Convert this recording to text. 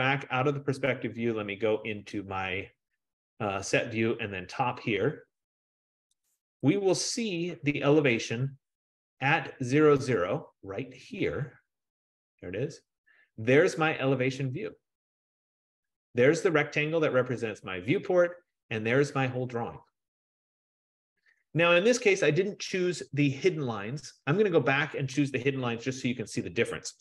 back out of the perspective view, let me go into my set view and then top here. We will see the elevation at 0, 0 right here. There it is. There's my elevation view. There's the rectangle that represents my viewport, and there's my whole drawing. Now, in this case, I didn't choose the hidden lines. I'm going to go back and choose the hidden lines just so you can see the difference.